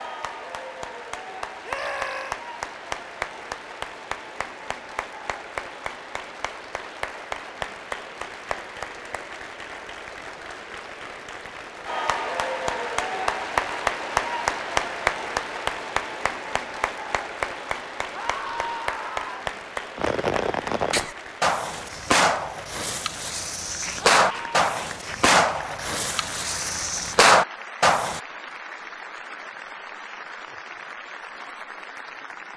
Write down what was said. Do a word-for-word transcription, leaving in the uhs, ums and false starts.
(no speech)